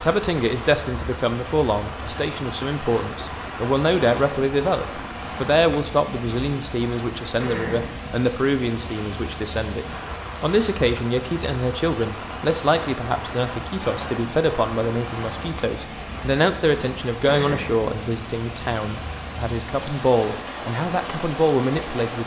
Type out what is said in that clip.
Tabatinga is destined to become before long a station of some importance and will no doubt rapidly develop, for there will stop the Brazilian steamers which ascend the river and the Peruvian steamers which descend it. On this occasion Yaquita and her children, less likely perhaps than at Iquitos to be fed upon by the native mosquitoes, had announced their intention of going on ashore and visiting the town, had his cup and ball, and how that cup and ball were manipulated with